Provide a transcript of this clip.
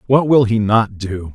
What will he not do?